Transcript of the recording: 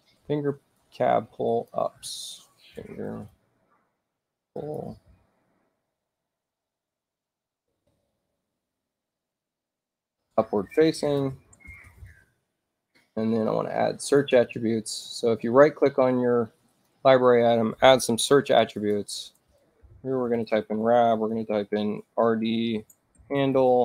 Finger cab pull ups. Finger pull. Upward facing. And then I want to add search attributes. So if you right click on your library item, add some search attributes. Here we're going to type in RAB. We're going to type in RD handle.